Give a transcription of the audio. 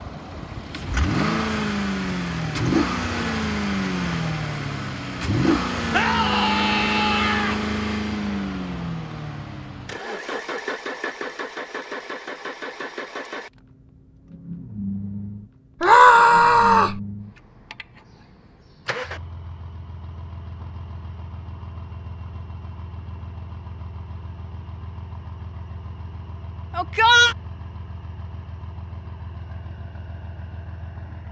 Oh God!